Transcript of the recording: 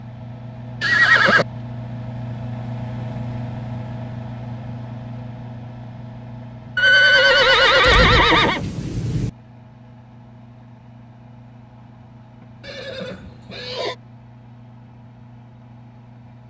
(no speech)